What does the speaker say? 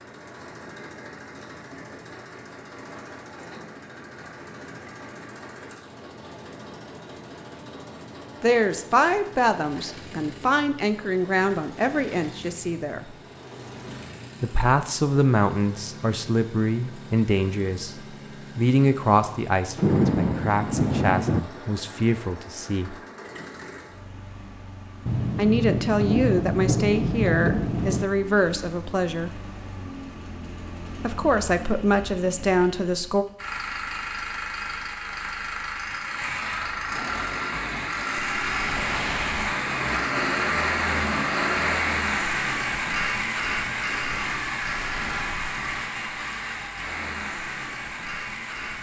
There's 5 fathoms, and fine anchoring ground on every inch you see there. The paths of the mountains are slippery and dangerous, leading across the ice fields by cracks and chasms most fearful to see. I needn't tell you that my stay here is the reverse of a pleasure. Of course, I put much of this down to the score.